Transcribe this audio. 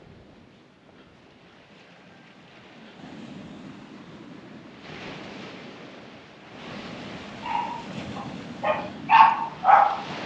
(no speech)